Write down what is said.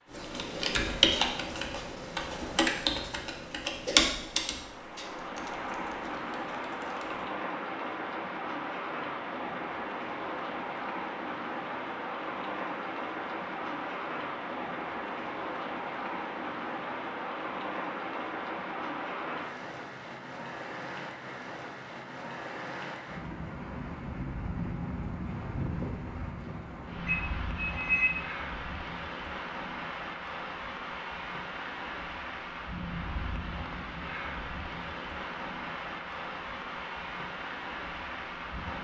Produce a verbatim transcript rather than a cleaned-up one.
(no speech)